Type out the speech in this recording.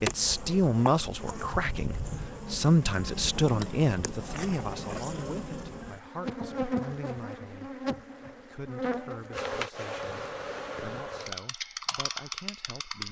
Its steel muscles were cracking. Sometimes it stood on end, the three of us along with it. My heart was pounding mightily. I couldn't curb its pulsations. Or not so, but I can't help being